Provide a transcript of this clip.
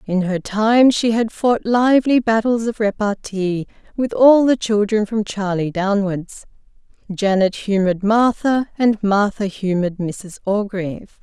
In her time she had fought lively battles of repartee with all the children from Charlie downwards. Janet humoured Martha, and Martha humoured Mrs. Orgreave.